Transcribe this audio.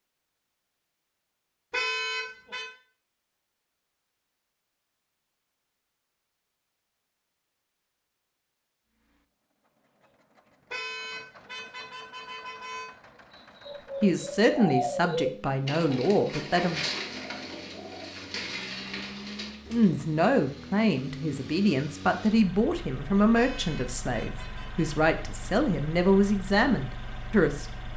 He is certainly subject by no law but that of no claim to his obedience, but that he bought him from a merchant of slaves, whose right to sell him never was examined.